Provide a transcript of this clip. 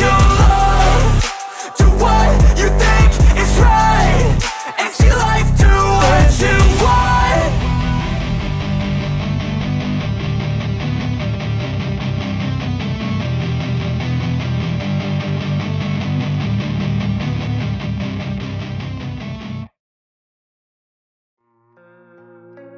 your love to what you think is right, and see life do what you want.